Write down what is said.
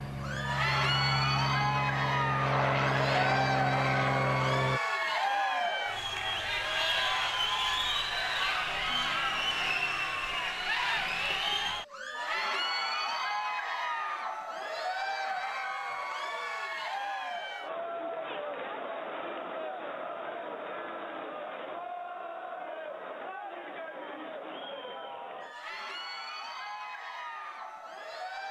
(no speech)